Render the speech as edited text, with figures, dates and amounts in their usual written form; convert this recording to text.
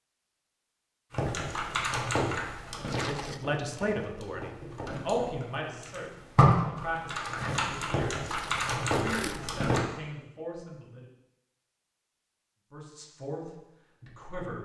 Legislative authority. Opium might assert practice for years that obtained force and validity. Verses forth and quiver